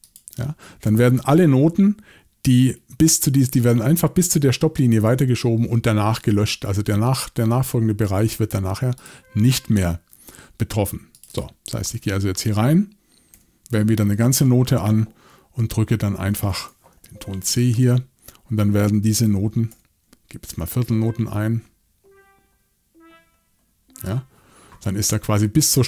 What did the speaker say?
Ja, dann werden alle Noten, die werden einfach bis zu der Stopplinie weitergeschoben und danach gelöscht. Also der nachfolgende Bereich wird dann nachher nicht mehr betroffen. So, das heißt, ich gehe also jetzt hier rein, wähle wieder eine ganze Note an und drücke dann einfach den Ton C hier und dann werden diese Noten, ich gebe jetzt mal Viertelnoten ein, ja, dann ist er quasi bis zur